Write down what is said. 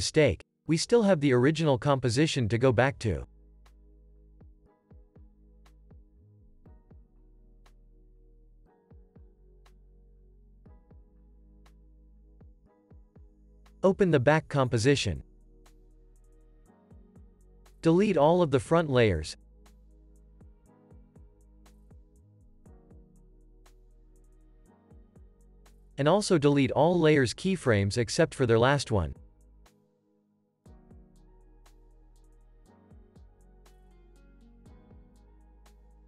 mistake. We still have the original composition to go back to. Open the back composition. Delete all of the front layers. And also delete all layers keyframes except for their last one.